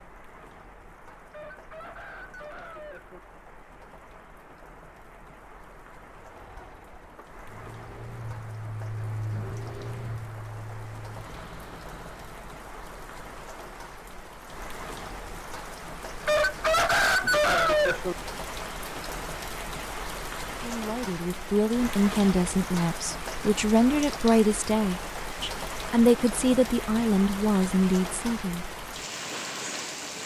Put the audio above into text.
Lighted with brilliant incandescent lamps, which rendered it bright as day, and they could see that the island was indeed sinking.